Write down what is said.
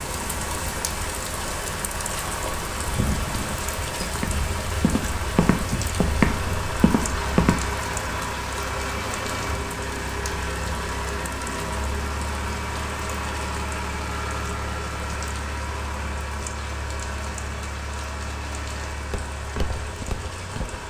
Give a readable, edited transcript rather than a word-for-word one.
(no speech)